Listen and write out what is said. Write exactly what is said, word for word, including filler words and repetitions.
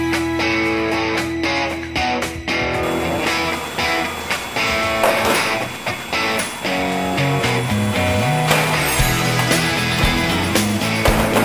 (no speech)